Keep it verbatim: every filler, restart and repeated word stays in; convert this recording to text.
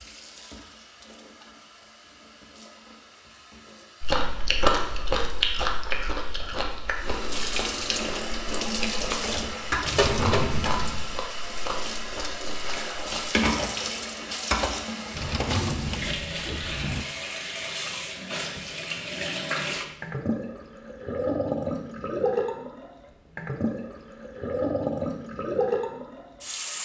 (no speech)